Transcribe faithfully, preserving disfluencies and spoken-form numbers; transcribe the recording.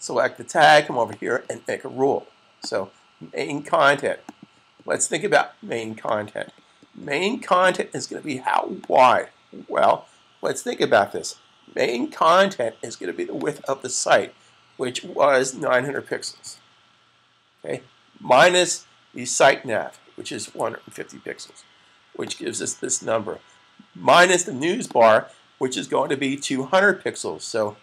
select the tag, come over here, and make a rule. So main content. Let's think about main content. Main content is going to be how wide? Well, let's think about this. Main content is going to be the width of the site, which was nine hundred pixels. Okay, minus the site nav, which is one hundred fifty pixels, which gives us this number, minus the news bar, which is going to be two hundred pixels. So